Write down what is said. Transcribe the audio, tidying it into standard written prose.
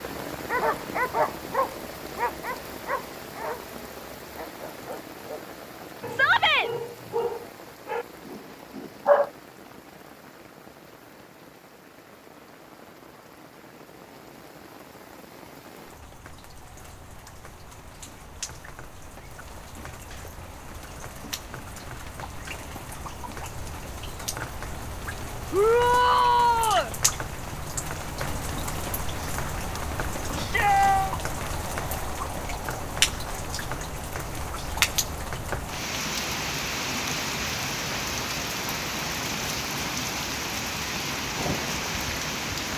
Stop it!